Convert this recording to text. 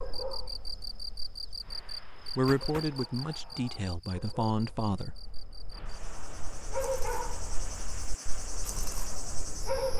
were reported with much detail by the fond father.